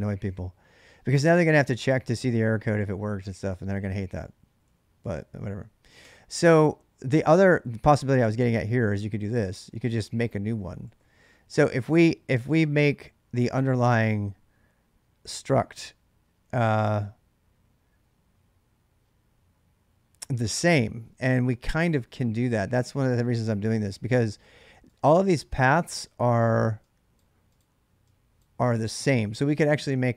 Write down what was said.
annoy people. Because now they're going to have to check to see the error code if it works and stuff, and they're going to hate that. But whatever. So the other possibility I was getting at here is you could do this. You could just make a new one. So if we make the underlying struct the same, and we kind of can do that. That's one of the reasons I'm doing this, because all of these paths are the same. So we could actually make